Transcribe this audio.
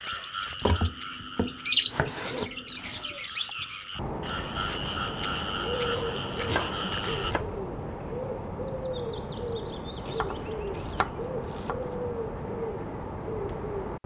(no speech)